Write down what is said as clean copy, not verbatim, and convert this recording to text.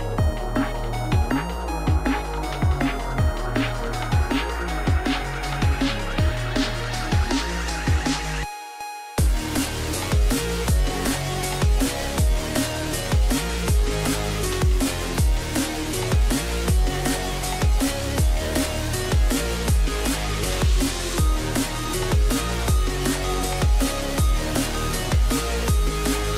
(no speech)